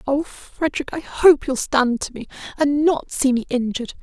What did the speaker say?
Oh, Frederick, I hope you'll stand to me, and not see me injured.